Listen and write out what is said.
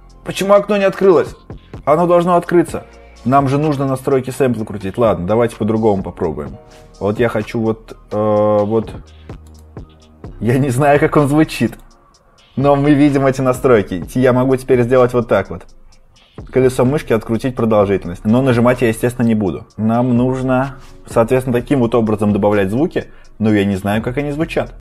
Почему окно не открылось? Оно должно открыться. Нам же нужно настройки сэмпла крутить. Ладно, давайте по-другому попробуем. Вот я хочу вот... Я не знаю, как он звучит. Но мы видим эти настройки. Я могу теперь сделать вот так вот. Колесом мышки открутить продолжительность. Но нажимать я, естественно, не буду. Нам нужно, соответственно, таким вот образом добавлять звуки. Но я не знаю, как они звучат.